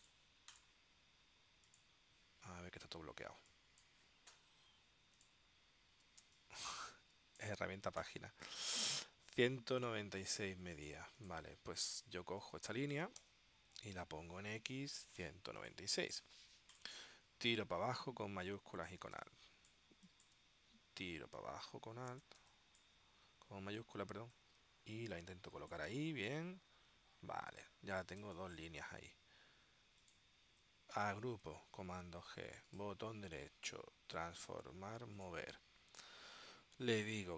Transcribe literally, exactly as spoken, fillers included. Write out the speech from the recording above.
A ver que está todo bloqueado. Herramienta página. ciento noventa y seis medidas. Vale, pues yo cojo esta línea y la pongo en X ciento noventa y seis. Tiro para abajo con mayúsculas y con alt. Tiro para abajo con alt. Con mayúscula, perdón. Y la intento colocar ahí, bien. Vale, ya tengo dos líneas ahí. Agrupo, comando G, botón derecho, transformar, mover. Le digo